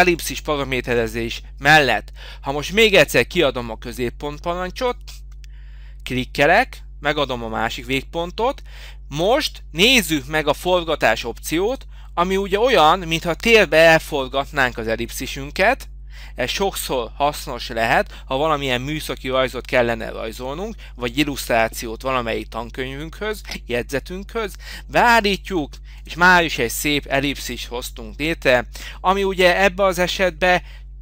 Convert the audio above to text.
ellipszis paraméterezés mellett, ha most még egyszer kiadom a középpont parancsot, klikkelek, megadom a másik végpontot, most nézzük meg a forgatás opciót, ami ugye olyan, mintha térbe elforgatnánk az ellipszisünket. Ez sokszor hasznos lehet, ha valamilyen műszaki rajzot kellene rajzolnunk, vagy illusztrációt valamelyik tankönyvünkhöz, jegyzetünkhöz. Beállítjuk, és már is egy szép ellipszist hoztunk létre, ami ugye ebben az esetben